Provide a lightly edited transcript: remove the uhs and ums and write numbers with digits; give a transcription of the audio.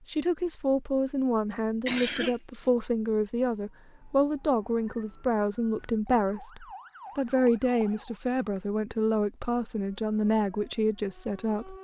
She took his forepaws in one hand and lifted up the forefinger of the other, while the dog wrinkled his brows and looked embarrassed. That very day Mr. Fairbrother went to Lowick Parsonage on the nag which he had just set up.